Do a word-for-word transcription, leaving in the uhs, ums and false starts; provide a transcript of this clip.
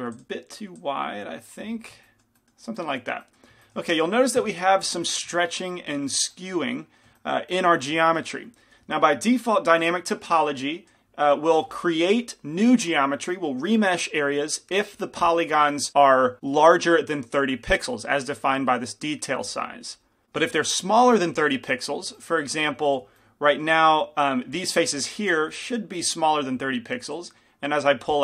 They're a bit too wide, I think. Something like that. Okay, you'll notice that we have some stretching and skewing uh, in our geometry. Now, by default, dynamic topology uh, will create new geometry, will remesh areas if the polygons are larger than thirty pixels, as defined by this detail size. But if they're smaller than thirty pixels, for example, right now, um, these faces here should be smaller than thirty pixels, and as I pull